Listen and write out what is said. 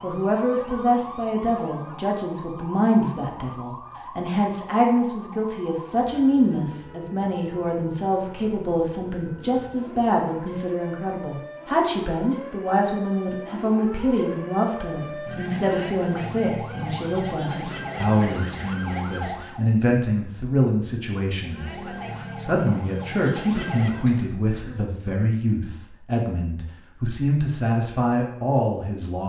For whoever is possessed by a devil judges with the mind of that devil, and hence Agnes was guilty of such a meanness as many who are themselves capable of something just as bad will consider incredible. Had she been, the wise woman would have only pitied and loved her, instead of feeling sick when she looked at her. Owl was dreaming of this and inventing thrilling situations. Suddenly, at church, he became acquainted with the very youth, Edmund, who seemed to satisfy all his law